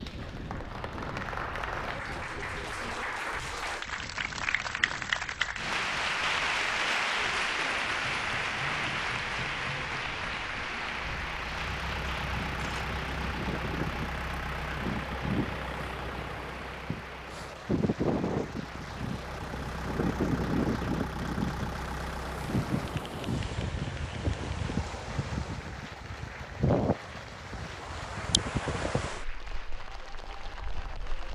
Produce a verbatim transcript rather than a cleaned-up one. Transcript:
(no speech)